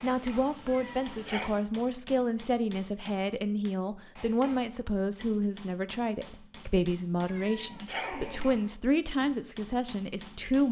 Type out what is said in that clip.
Now to walk board fences requires more skill and steadiness of head and heel than one might suppose who has never tried it. Babies in moderation, but twins 3 times in succession is too